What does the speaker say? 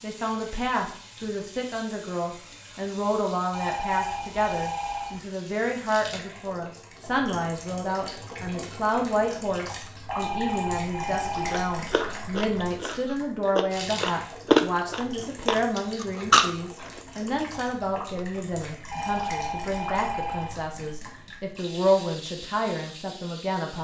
They found a path through the thick undergrowth and rode along that path together into the very heart of the forest. Sunrise rode out on his cloud-white horse, and Evening on his dusky brown. Midnight stood in the doorway of the hut, watched them disappear among the green trees, and then set about getting the dinner. The hunters would bring back the princesses if the whirlwind should tire and set them again upon